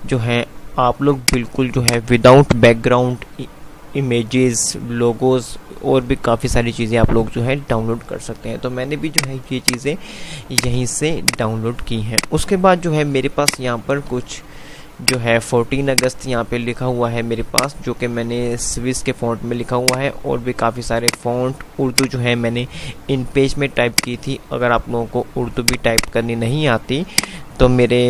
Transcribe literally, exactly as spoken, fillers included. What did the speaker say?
जो है आप लोग बिल्कुल जो है विदाउट बैकग्राउंड इमेजेस, लोगोस और भी काफ़ी सारी चीज़ें आप लोग जो है डाउनलोड कर सकते हैं। तो मैंने भी जो है ये चीज़ें यहीं से डाउनलोड की हैं। उसके बाद जो है मेरे पास यहाँ पर कुछ जो है चौदह अगस्त यहाँ पे लिखा हुआ है मेरे पास, जो कि मैंने स्विस के फ़ॉन्ट में लिखा हुआ है, और भी काफ़ी सारे फ़ॉन्ट उर्दू जो है मैंने इन पेज में टाइप की थी। अगर आप लोगों को उर्दू भी टाइप करनी नहीं आती तो मेरे